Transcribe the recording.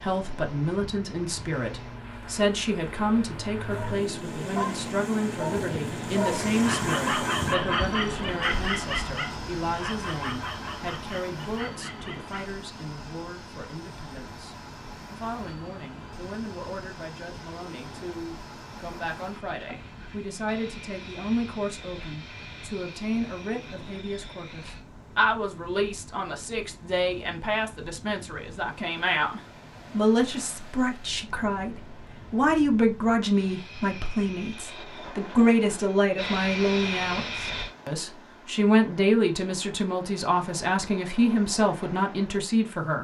health but militant in spirit, said she had come to take her place with the women struggling for liberty in the same spirit that her revolutionary ancestor, Eliza Zane, had carried bullets to the fighters in the War for Independence. The following morning, the women were ordered by Judge Maloney to come back on Friday. We decided to take the only course open, to obtain a writ of habeas corpus. I was released on the 6th day and passed the dispensary as I came out. Malicious sprite, she cried. Why do you begrudge me my playmates, the greatest delight of my lonely hours? She went daily to Mr. Tumulty's office asking if he himself would not intercede for her.